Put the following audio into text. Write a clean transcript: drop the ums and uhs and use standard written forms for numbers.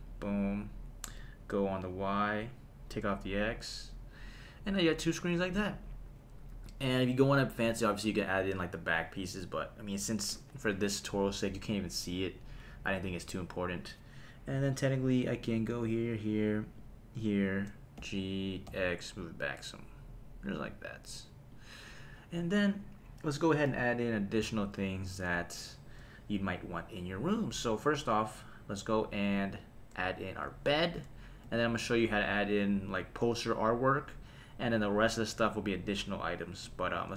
Boom. Go on the Y, take off the X, and then you got 2 screens like that. And if you go on up fancy, obviously you can add in like the back pieces, but I mean, since for this tutorial's sake you can't even see it, I didn't think it's too important. And then technically I can go here, here, here, G, X, move it back some, just like that. And then let's go ahead and add in additional things that you might want in your room. So first off, let's go and add in our bed, and then I'm gonna show you how to add in like poster artwork, and then the rest of the stuff will be additional items. But